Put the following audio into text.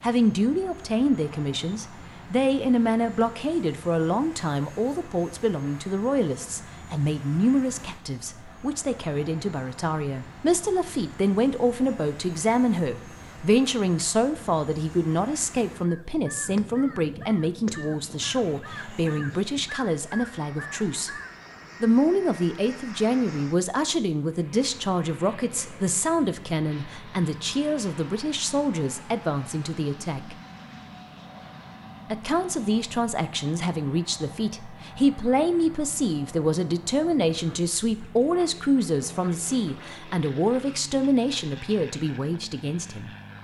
Having duly obtained their commissions, they in a manner blockaded for a long time all the ports belonging to the Royalists and made numerous captives, which they carried into Barataria. Mr. Lafitte then went off in a boat to examine her, venturing so far that he could not escape from the pinnace sent from the brig and making towards the shore, bearing British colours and a flag of truce. The morning of the 8th of January was ushered in with the discharge of rockets, the sound of cannon, and the cheers of the British soldiers advancing to the attack. Accounts of these transactions having reached Lafitte, he plainly perceived there was a determination to sweep all his cruisers from the sea, and a war of extermination appeared to be waged against him.